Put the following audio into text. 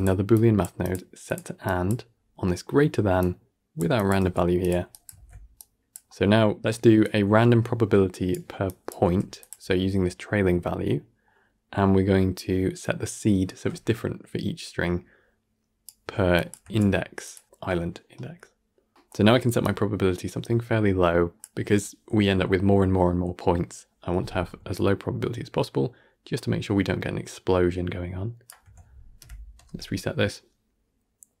Now the Boolean math node is set to AND on this greater than with our random value here. So now let's do a random probability per point. So using this trailing value, and we're going to set the seed so it's different for each string per index, island index. So now I can set my probability something fairly low because we end up with more and more and more points. I want to have as low probability as possible just to make sure we don't get an explosion going on. Let's reset this.